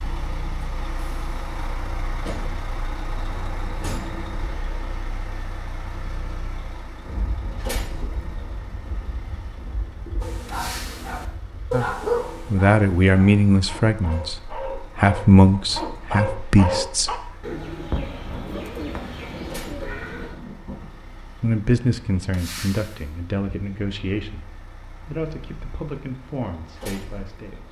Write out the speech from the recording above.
Without it, we are meaningless fragments, half monks, half beasts. When a business concern is conducting a delicate negotiation, it ought to keep the public informed stage by stage.